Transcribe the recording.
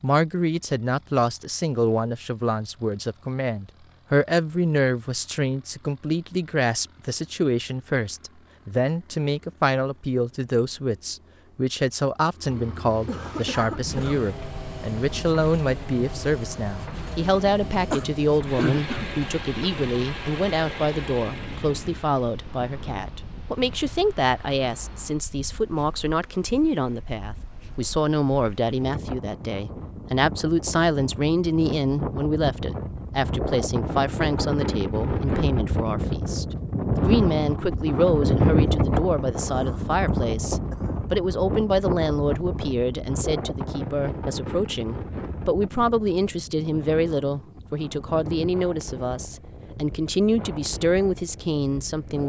Marguerite had not lost a single one of Chauvelin's words of command. Her every nerve was strained to completely grasp the situation first, then to make a final appeal to those wits which had so often been called the sharpest in Europe, and which alone might be of service now. He held out a packet to the old woman, who took it eagerly and went out by the door, closely followed by her cat. "What makes you think that?" I asked, "since these footmarks are not continued on the path?" We saw no more of Daddy Mathieu that day. An absolute silence reigned in the inn when we left it, after placing 5 francs on the table in payment for our feast. The Green Man quickly rose and hurried to the door by the side of the fireplace, but it was opened by the landlord, who appeared and said to the keeper, us approaching. But we probably interested him very little, for he took hardly any notice of us, and continued to be stirring with his cane something